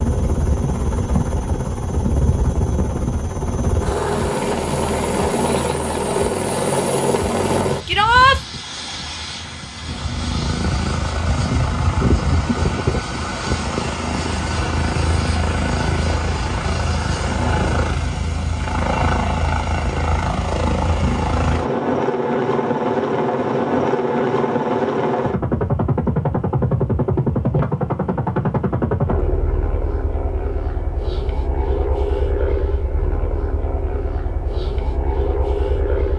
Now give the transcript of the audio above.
Get off!